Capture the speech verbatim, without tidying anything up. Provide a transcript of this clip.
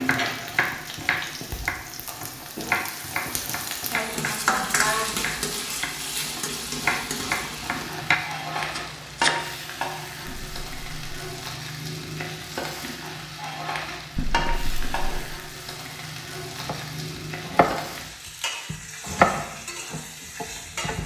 (no speech)